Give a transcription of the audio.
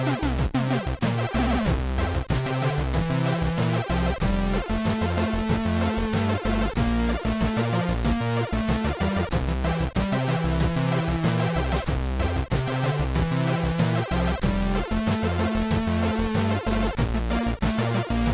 (no speech)